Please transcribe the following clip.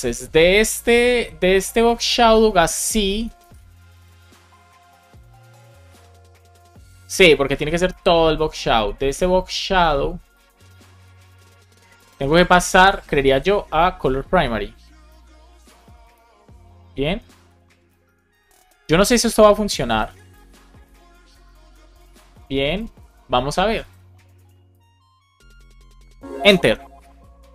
Entonces, de este Box Shadow así. Sí, porque tiene que ser todo el Box Shadow. De ese Box Shadow tengo que pasar, creería yo, a Color Primary. Bien. Yo no sé si esto va a funcionar. Bien. Vamos a ver. Enter.